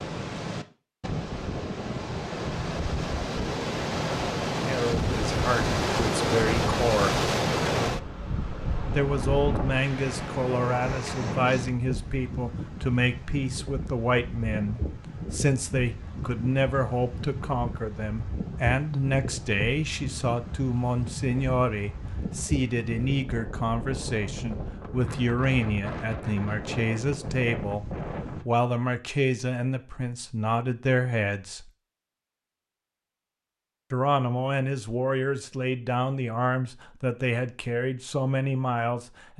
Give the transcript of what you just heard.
There was old Mangus Coloradus advising his people to make peace with the white men, since they could never hope to conquer them. And next day she saw two Monsignori seated in eager conversation with Urania at the Marchesa's table, while the Marchesa and the prince nodded their heads. Geronimo and his warriors laid down the arms that they had carried so many miles